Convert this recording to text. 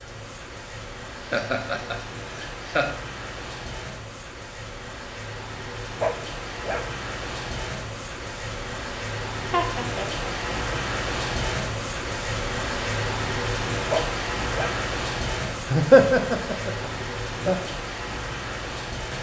(no speech)